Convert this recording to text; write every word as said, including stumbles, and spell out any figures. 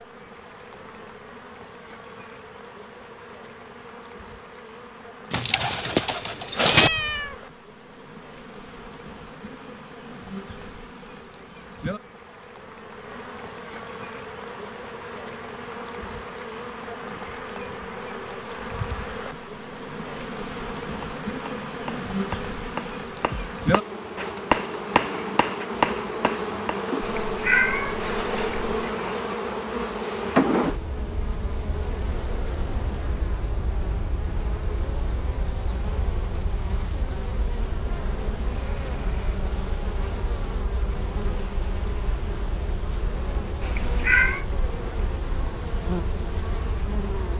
(no speech)